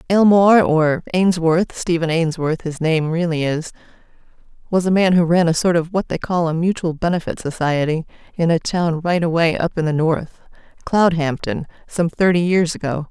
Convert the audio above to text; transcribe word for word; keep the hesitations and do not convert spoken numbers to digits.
Elmore, or Ainsworth, Stephen Ainsworth, his name really is, was a man who ran a sort of what they call a mutual benefit society in a town right away up in the north, Cloudhampton, some thirty years ago.